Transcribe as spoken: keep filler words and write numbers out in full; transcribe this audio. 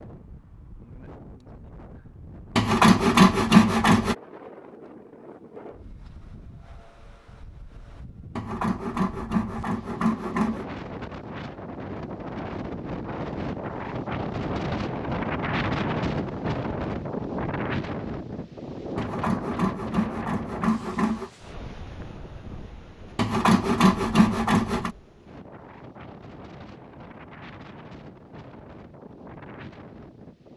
(no speech)